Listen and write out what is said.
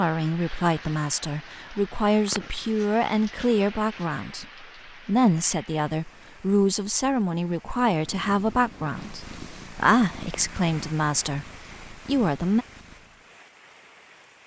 replied the master, requires a pure and clear background. Then, said the other, rules of ceremony require to have a background. Ah, exclaimed the master, you are the man.